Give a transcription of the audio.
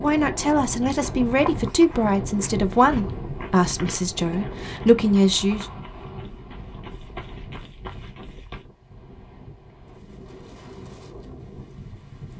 "Why not tell us and let us be ready for 2 brides instead of 1? Asked Mrs. Joe, looking as usual.